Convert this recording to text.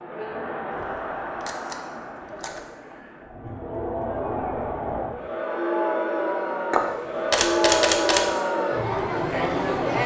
(no speech)